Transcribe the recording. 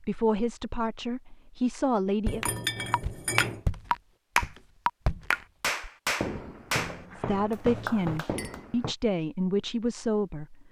Before his departure, he saw Lady that of their kin each day in which he was sober,